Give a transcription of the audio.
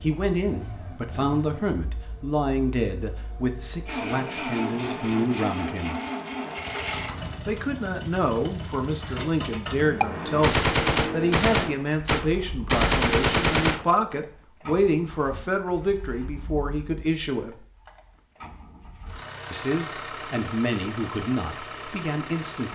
He went in, but found the hermit lying dead, with 6 wax candles burning round him. They could not know, for Mr. Lincoln dared not tell them, that he had the Emancipation Proclamation in his pocket, waiting for a Federal victory before he could issue it. And many who could not began instantly